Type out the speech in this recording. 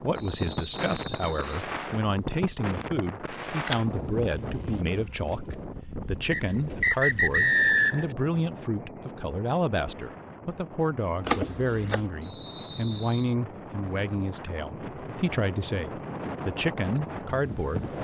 What was his disgust, however, when on tasting the food he found the bread to be made of chalk, the chicken of cardboard, and the brilliant fruit of colored alabaster. But the poor dog was very hungry, and whining and wagging his tail, he tried to say, "The chicken of cardboard